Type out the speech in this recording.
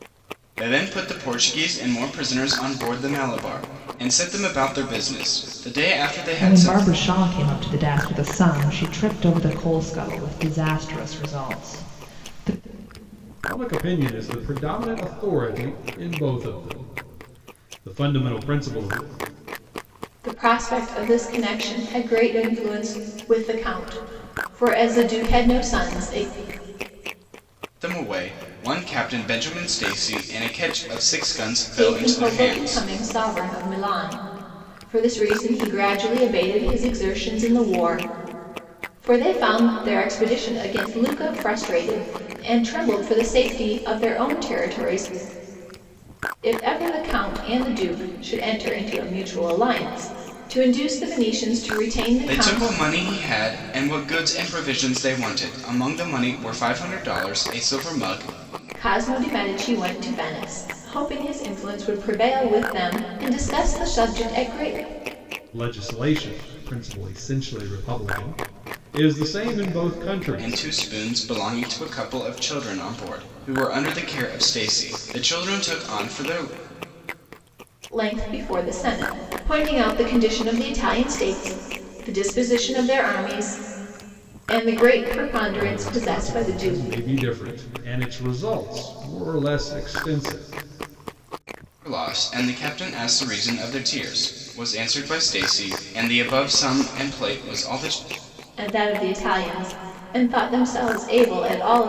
They then put the Portuguese and more prisoners on board the Malabar, and set them about their business. The day after they had... When Barbara Shaw came up to the desk with a sum, she tripped over the coal scuttle with disastrous results. Public opinion is the predominant authority in both of them. The fundamental principle of it. The prospect of this connection had great influence with the Count, for as the Duke had no sons, them away, one Captain Benjamin Stacy and a ketch of 6 guns fell into their hands. Becoming sovereign of Milan. For this reason he gradually abated his exertions in the war, for they found their expedition against Lucca frustrated, and trembled for the safety of their own territories if ever the Count and the Duke should enter into a mutual alliance, to induce the Venetians to retain the Count. They took what money he had, and what goods and provisions they wanted. Among the money were $500, a silver mug. Cosmo de' Medici went to Venice, hoping his influence would prevail with them, and discussed the subject at great length. Legislation, principally essentially Republican, is the same in both countries. And 2 spoons belonging to a couple of children on board, who were under the care of Stacy. The children took on for their length before the Senate, pointing out the condition of the Italian states, the disposition of their armies, and the great preponderance possessed by the Duke. May be different, and its results more or less extensive. Lost, and the captain asked the reason of their tears, was answered by Stacy, and the above sum and plate was all the and that of the Italians, and thought themselves able at all